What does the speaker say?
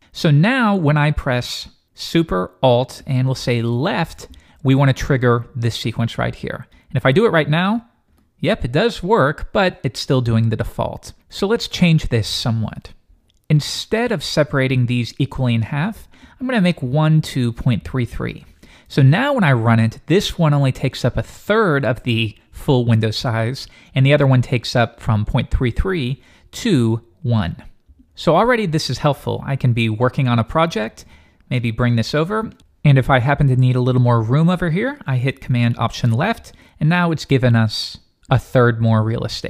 So now when I press Super, Alt, and we'll say left, we want to trigger this sequence right here. And if I do it right now, yep, it does work, but it's still doing the default. So let's change this somewhat. Instead of separating these equally in half, I'm going to make 1 to 0.33. So now when I run it, this one only takes up 1/3 of the full window size, and the other one takes up from 0.33 to 1. So already this is helpful. I can be working on a project, maybe bring this over, and if I happen to need a little more room over here, I hit Command Option left, and now it's given us 1/3 more real estate.